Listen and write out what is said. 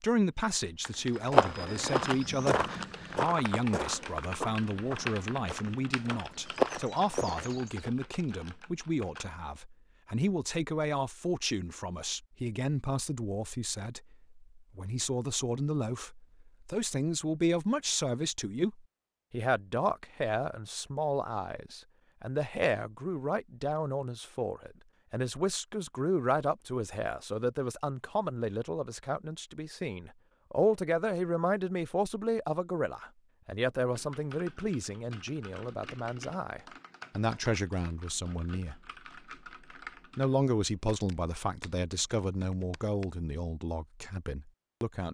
During the passage, the two elder brothers said to each other, "Our youngest brother found the water of life, and we did not. So our father will give him the kingdom which we ought to have, and he will take away our fortune from us." He again passed the dwarf, who said, when he saw the sword and the loaf, "Those things will be of much service to you." He had dark hair and small eyes, and the hair grew right down on his forehead, and his whiskers grew right up to his hair, so that there was uncommonly little of his countenance to be seen. Altogether he reminded me forcibly of a gorilla, and yet there was something very pleasing and genial about the man's eye. And that treasure ground was somewhere near. No longer was he puzzled by the fact that they had discovered no more gold in the old log cabin. Look out